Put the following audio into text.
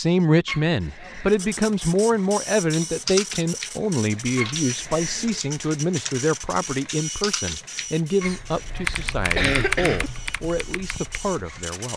same rich men, but it becomes more and more evident that they can only be of use by ceasing to administer their property in person and giving up to society as a whole, or at least a part of their wealth.